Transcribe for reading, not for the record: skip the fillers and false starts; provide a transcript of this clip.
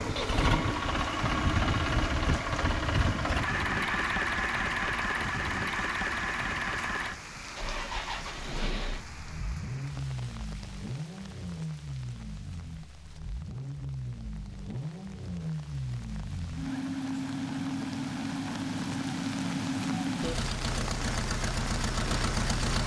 (no speech)